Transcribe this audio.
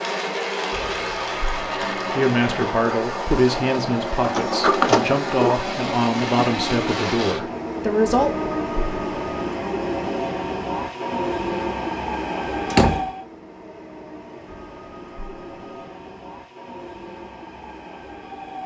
Here Master Bartle put his hands in his pockets and jumped off and on the bottom step of the door. The result?